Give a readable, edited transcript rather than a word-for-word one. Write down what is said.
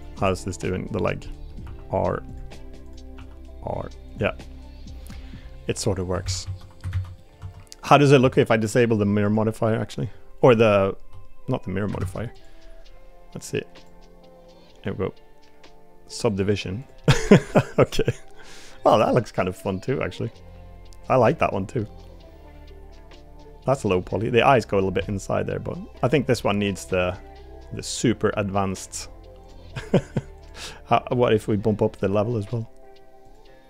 How's this doing? The leg. R. Yeah. It sort of works. How does it look if I disable the mirror modifier actually? Or the... not the mirror modifier. Let's see. There we go. Subdivision. Okay. Well, that looks kind of fun too, actually. I like that one too. That's low poly. The eyes go a little bit inside there, but I think this one needs the super advanced. What if we bump up the level as well?